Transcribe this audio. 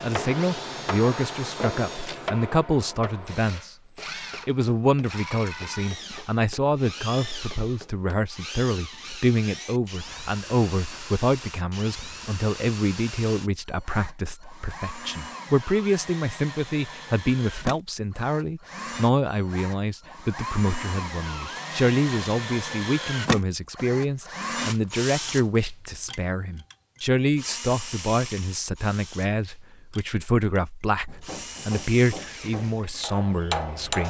At a signal, the orchestra struck up, and the couple started to dance. It was a wonderfully colourful scene, and I saw that Kyle proposed to rehearse it thoroughly, doing it over and over without the cameras until every detail reached a practiced perfection. Where previously my sympathy had been with Phelps entirely, now I realised that the promoter had won me. Charlie was obviously weakened from his experience, and the director wished to spare him. Charlie stalked about in his satanic red, which would photograph black, and appeared even more sombre on the screen.